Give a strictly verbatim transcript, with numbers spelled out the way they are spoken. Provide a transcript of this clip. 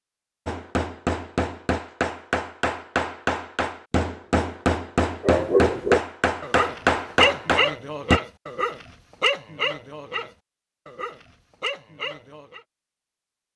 Dog.